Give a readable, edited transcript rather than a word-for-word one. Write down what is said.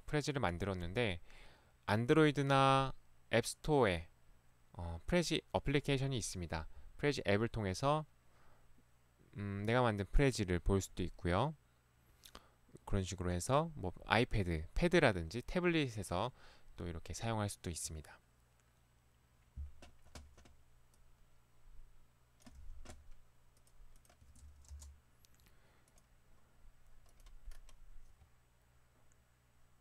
프레지를 만들었는데 안드로이드나 앱스토어에 프레지 어플리케이션이 있습니다. 프레지 앱을 통해서 내가 만든 프레지를 볼 수도 있고요. 그런 식으로 해서 뭐 아이패드, 패드라든지 태블릿에서 또 이렇게 사용할 수도 있습니다.